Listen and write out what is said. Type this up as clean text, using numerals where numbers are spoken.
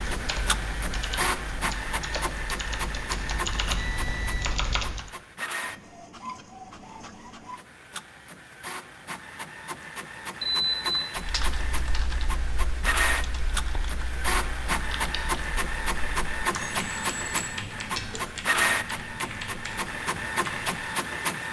(no speech)